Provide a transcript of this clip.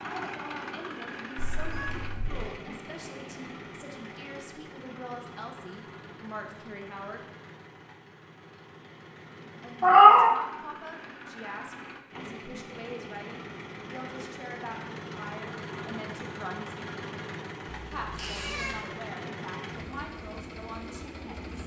Anyway, it'd be so cruel, especially to such a dear, sweet little girl as Elsie, remarked Carrie Howard. And you won't talk, Papa? She asked, as he pushed away his writing, wheeled his chair about near the fire, and then took her on his knee. Perhaps, Betty, you are not aware, in fact, that my curls grow on 2 ends,